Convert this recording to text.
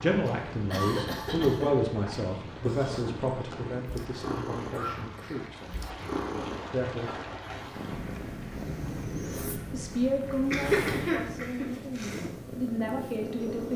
General Acton knows, full as well as myself, the vessel's proper to prevent the disintegration of troops. Therefore... Spear combat did navigate to